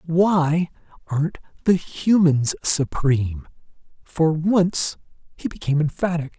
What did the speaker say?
Why aren't the humans supreme? For once, he became emphatic.